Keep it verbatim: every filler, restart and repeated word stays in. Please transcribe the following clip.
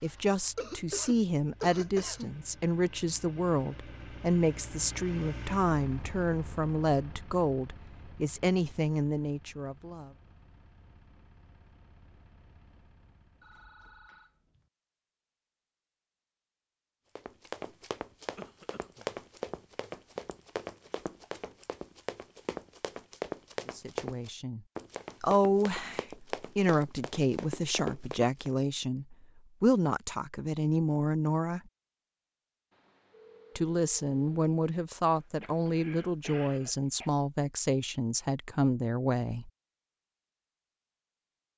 if just to see him at a distance enriches the world and makes the stream of time turn from lead to gold, is anything in the nature of love. The situation. Oh, interrupted Kate with a sharp ejaculation. We'll not talk of it any more, Nora. To listen, one would have thought that only little joys and small vexations had come their way.